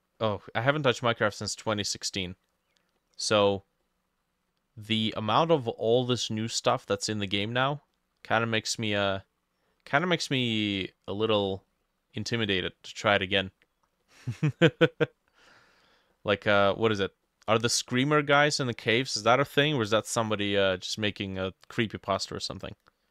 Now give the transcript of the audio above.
Oh, I haven't touched Minecraft since 2016. So the amount of all this new stuff that's in the game now kind of makes me a little intimidated to try it again. Like, what is it? Are the screamer guys in the caves, is that a thing, or is that somebody just making a creepypasta or something?